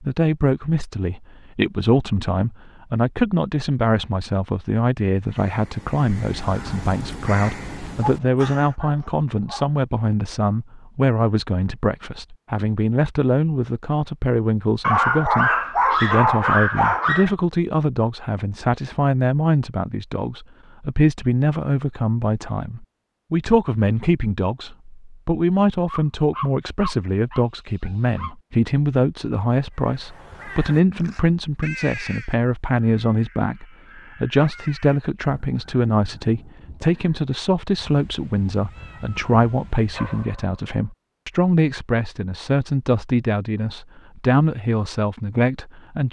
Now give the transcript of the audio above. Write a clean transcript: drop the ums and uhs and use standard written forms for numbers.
The day broke mistily. It was autumn time, and I could not disembarrass myself of the idea that I had to climb those heights and banks of cloud, and that there was an alpine convent somewhere behind the sun where I was going to breakfast. Having been left alone with the cart of periwinkles and forgotten, we went off idly. The difficulty other dogs have in satisfying their minds about these dogs appears to be never overcome by time. We talk of men keeping dogs, but we might often talk more expressively of dogs keeping men. Feed him with oats at the highest price, put an infant prince and princess in a pair of panniers on his back, adjust his delicate trappings to a nicety, take him to the softest slopes at Windsor, and try what pace you can get out of him. Strongly expressed in a certain dusty dowdiness, down at heel self-neglect, and